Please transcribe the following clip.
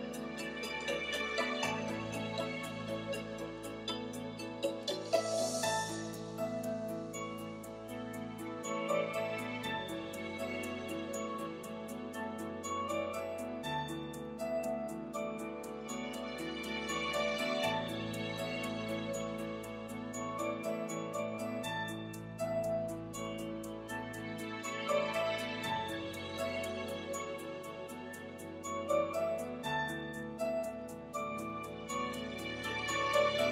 (no speech)